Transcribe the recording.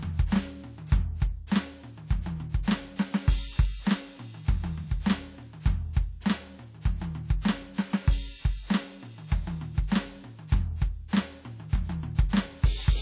(no speech)